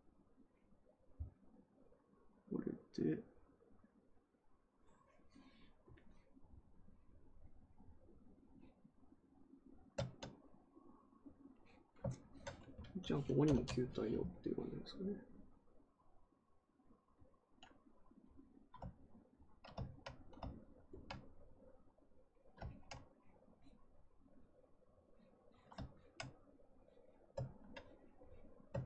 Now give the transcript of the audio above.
これでじゃあここにも球体をっていう感じですかね。